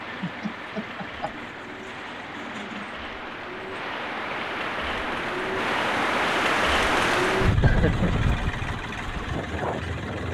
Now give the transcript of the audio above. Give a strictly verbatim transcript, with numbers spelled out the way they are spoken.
(no speech)